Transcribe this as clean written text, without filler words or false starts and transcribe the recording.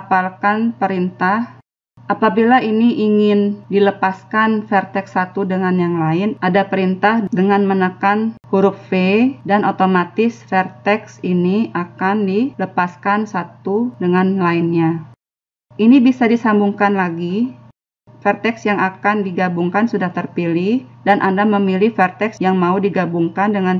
Hafalkan perintah. Apabila ini ingin dilepaskan vertex satu dengan yang lain, ada perintah dengan menekan huruf V dan otomatis vertex ini akan dilepaskan satu dengan lainnya. Ini bisa disambungkan lagi. Vertex yang akan digabungkan sudah terpilih dan Anda memilih vertex yang mau digabungkan dengan